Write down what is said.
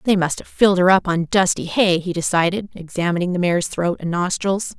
They must have filled her up on dusty hay, he decided, examining the mare's throat and nostrils.